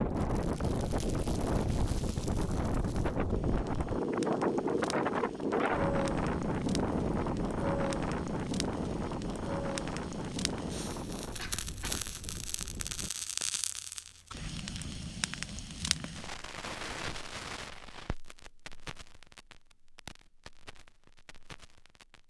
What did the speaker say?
(no speech)